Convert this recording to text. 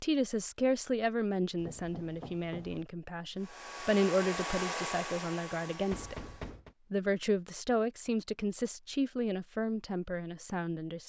Titus has scarcely ever mentioned the sentiment of humanity and compassion, but in order to put his disciples on their guard against it. The virtue of the Stoics seems to consist chiefly in a firm temper and a sound understanding.